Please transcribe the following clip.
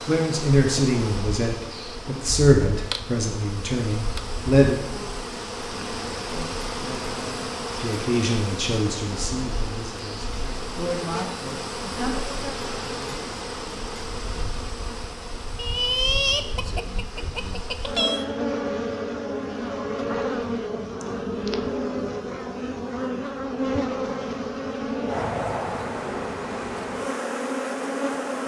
Clarence in New York City was at the servant, presently attorney, led the occasion and chose to receive